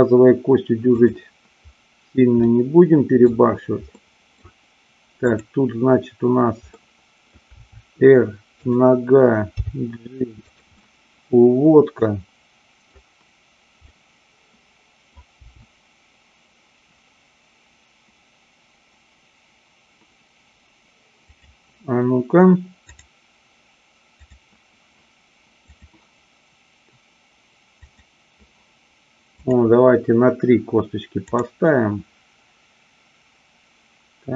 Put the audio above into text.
Газовой костью дюжить сильно не будем перебарщивать. Так, тут значит у нас R, нога, G, уводка. А ну-ка. Давайте на 3 косточки поставим.